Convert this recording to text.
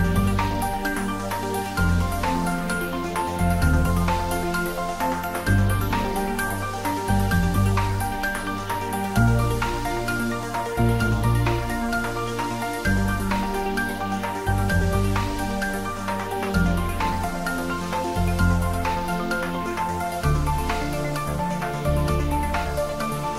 (no speech)